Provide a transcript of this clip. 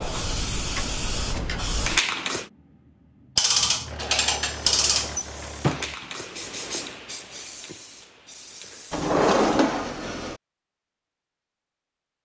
(no speech)